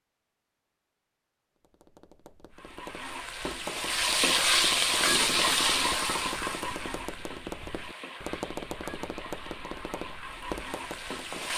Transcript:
(no speech)